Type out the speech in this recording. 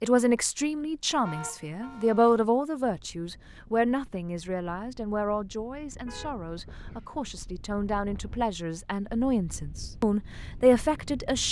It was an extremely charming sphere, the abode of all the virtues, where nothing is realized and where all joys and sorrows are cautiously toned down into pleasures and annoyances. They affected a